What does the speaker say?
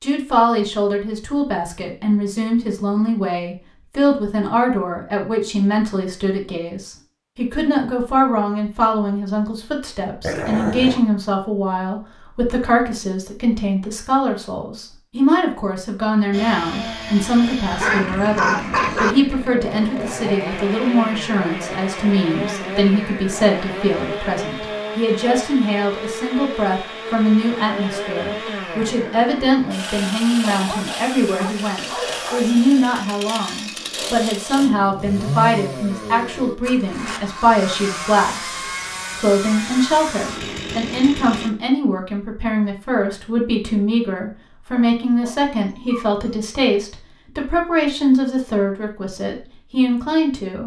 Jude Fawley shouldered his tool basket and resumed his lonely way, filled with an ardor at which he mentally stood at gaze. He could not go far wrong in following his uncle's footsteps and engaging himself a while with the carcasses that contained the scholar souls. He might, of course, have gone there now, in some capacity or other, but he preferred to enter the city with a little more assurance as to means than he could be said to feel at present. He had just inhaled a single breath from a new atmosphere, which had evidently been hanging round him everywhere he went, for he knew not how long, but had somehow been divided from his actual breathing as by a sheet of glass. Clothing and shelter. An income from any work in preparing the first would be too meager. For making the second, he felt a distaste. The preparations of the third requisite he inclined to,